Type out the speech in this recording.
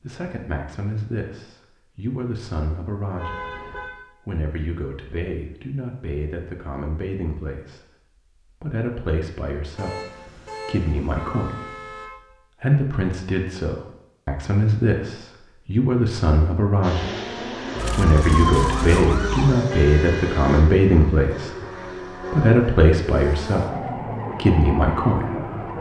The second maxim is this: you are the son of a Raja. Whenever you go to bathe, do not bathe at the common bathing place, but at a place by yourself. Give me my coin. And the prince did so. Maxim is this: you are the son of a Raja. Whenever you go to bathe, do not bathe at the common bathing place, but at a place by yourself. Give me my coin.